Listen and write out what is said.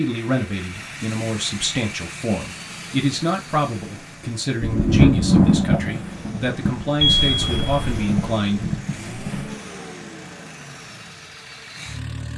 renovated in a more substantial form. It is not probable, considering the genius of this country, that the complying states would often be inclined